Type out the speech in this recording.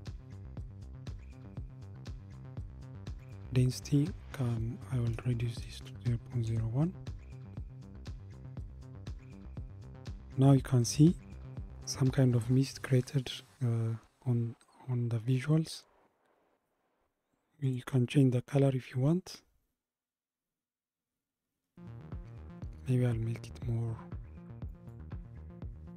Density, I will reduce this to 0.01. Now you can see some kind of mist created on the visuals. You can change the color if you want. Maybe I'll make it more